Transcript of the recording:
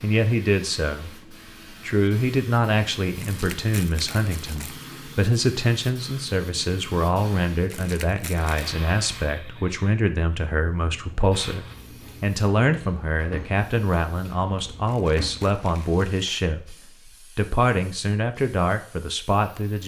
and yet he did so. True, he did not actually importune Miss Huntington, but his attentions and services were all rendered under that guise and aspect which rendered them to her most repulsive, and to learn from her that Captain Rattlin almost always slept on board his ship, departing soon after dark for the spot through the